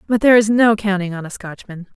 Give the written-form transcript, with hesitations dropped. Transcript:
But there is no counting on a Scotchman.